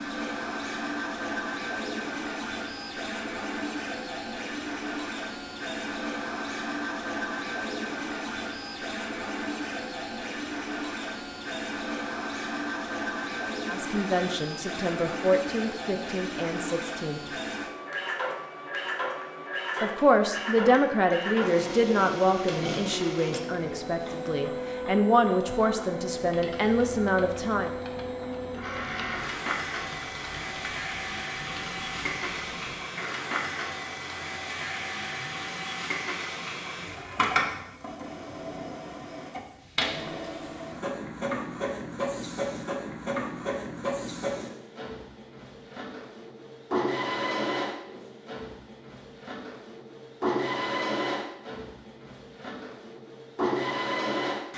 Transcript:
Mass Convention, September 14th, 15th, and 16th. Of course, the Democratic leaders did not welcome an issue raised unexpectedly, and one which forced them to spend an endless amount of time